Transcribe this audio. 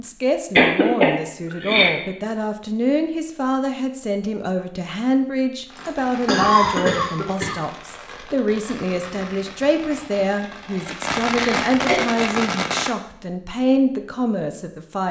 Scarcely worn the suit at all, but that afternoon his father had sent him over to Hanbridge about a large order from Bostocks, the recently established drapers there, whose extravagant advertising had shocked and pained the commerce of the Five